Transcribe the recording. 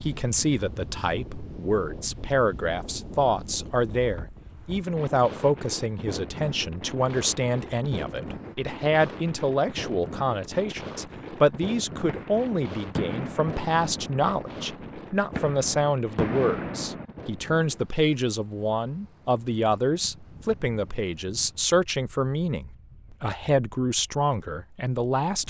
He can see that the type, words, paragraphs, thoughts are there, even without focusing his attention to understand any of it. It had intellectual connotations, but these could only be gained from past knowledge, not from the sound of the words. He turns the pages of one, of the others, flipping the pages, searching for meaning. A head grew stronger, and the last